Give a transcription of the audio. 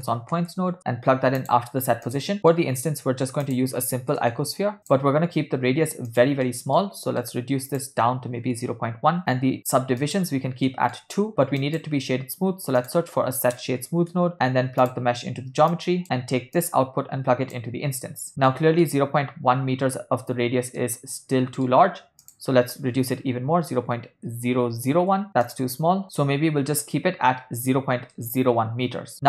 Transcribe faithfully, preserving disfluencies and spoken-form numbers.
on points node and plug that in after the set position. For the instance, we're just going to use a simple icosphere, but we're going to keep the radius very, very small. So let's reduce this down to maybe zero point one, and the subdivisions we can keep at two, but we need it to be shaded smooth. So let's search for a set shade smooth node and then plug the mesh into the geometry and take this output and plug it into the instance. Now clearly zero point one meters of the radius is still too large. So let's reduce it even more, zero point zero zero one. That's too small. So maybe we'll just keep it at zero point zero one meters. Now